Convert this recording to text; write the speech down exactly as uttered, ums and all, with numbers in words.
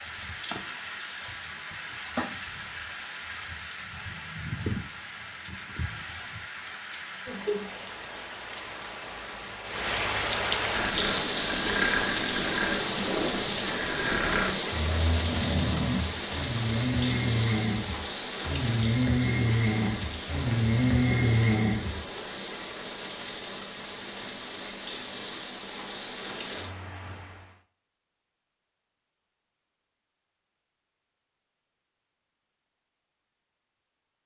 (no speech)